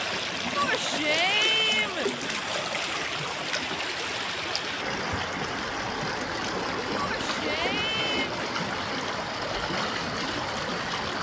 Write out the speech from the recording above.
What a shame! What a shame!